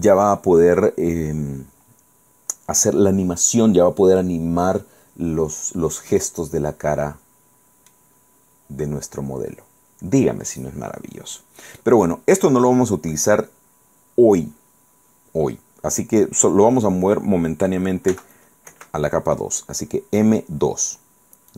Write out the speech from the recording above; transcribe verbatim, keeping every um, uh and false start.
ya va a poder eh, hacer la animación, ya va a poder animar los, los gestos de la cara de nuestro modelo. Dígame si no es maravilloso. Pero bueno, esto no lo vamos a utilizar hoy. Hoy. Así que lo vamos a mover momentáneamente a la capa dos. Así que eme dos.